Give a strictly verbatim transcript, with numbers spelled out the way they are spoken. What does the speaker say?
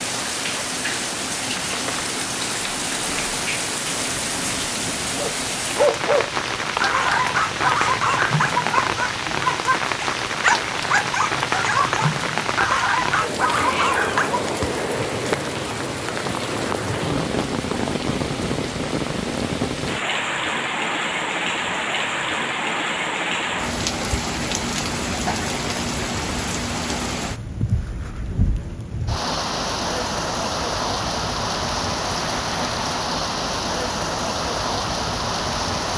(no speech)